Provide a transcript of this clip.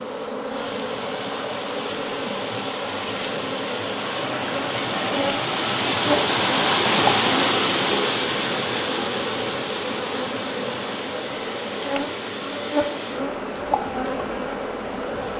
(no speech)